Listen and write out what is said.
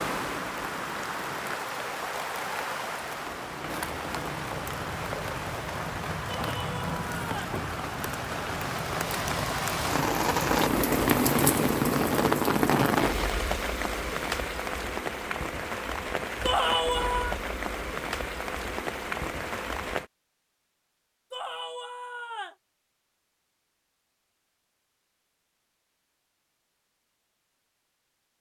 (no speech)